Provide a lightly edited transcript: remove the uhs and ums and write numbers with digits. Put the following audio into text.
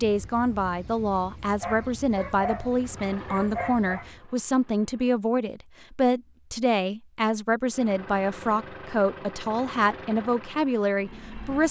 days gone by, the law, as represented by the policeman on the corner, was something to be avoided. But today, as represented by a frock coat, a tall hat, and a vocabulary